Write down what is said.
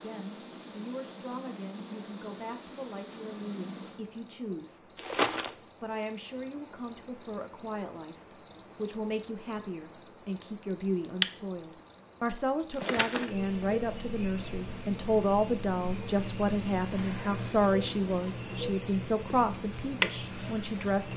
Then, when you are strong again, you can go back to the life you are leading, if you choose. But I am sure you will come to prefer a quiet life, which will make you happier and keep your beauty unspoiled. Marcella took Raggedy Ann right up to the nursery and told all the dolls just what had happened and how sorry she was she had been so cross and peevish when she dressed